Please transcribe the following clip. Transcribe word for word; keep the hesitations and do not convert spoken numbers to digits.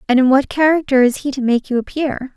And in what character is he to make you appear?